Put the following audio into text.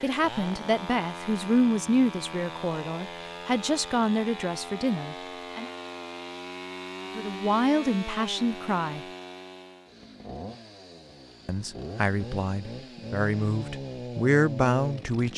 It happened that Beth, whose room was near this rear corridor, had just gone there to dress for dinner, and heard a wild, impassioned cry. I replied, very moved. We're bound to each